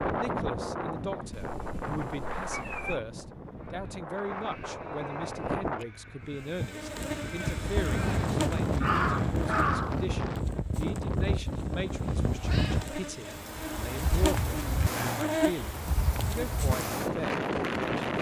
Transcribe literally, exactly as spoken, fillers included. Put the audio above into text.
Nicholas and the Doctor, who had been passive at first, doubting very much whether Mister Kenwigs could be in earnest, interfering to explain the individual's condition, the indignation of the matrons was changed to pity, and they endured her, and feeling, no quite dead.